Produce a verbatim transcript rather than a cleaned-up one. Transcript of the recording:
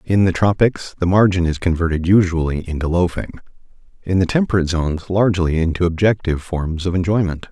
In the tropics, the margin is converted usually into loafing. In the temperate zones, largely into objective forms of enjoyment.